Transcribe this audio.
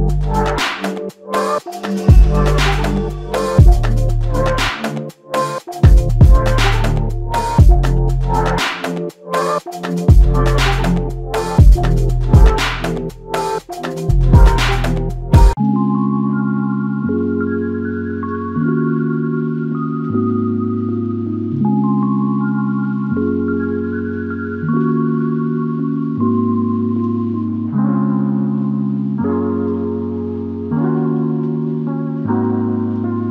(no speech)